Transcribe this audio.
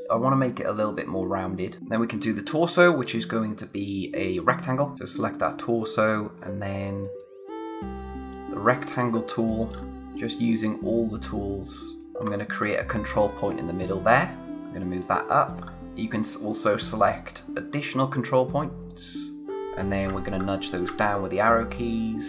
I want to make it a little bit more rounded. Then we can do the torso, which is going to be a rectangle. So select that torso and then the rectangle tool. Just using all the tools, I'm going to create a control point in the middle there. I'm going to move that up. You can also select additional control points, and then we're going to nudge those down with the arrow keys.